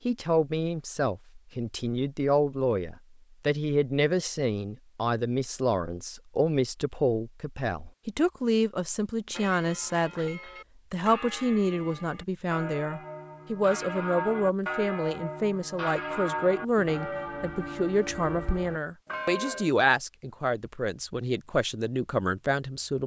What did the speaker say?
"He told me himself," continued the old lawyer, "that he had never seen either Miss Lawrence or Mr. Paul Capel." He took leave of Simplicianus sadly. The help which he needed was not to be found there. He was of a noble Roman family, and famous alike for his great learning and peculiar charm of manner. "What wages do you ask?" inquired the prince, when he had questioned the newcomer and found him suitable.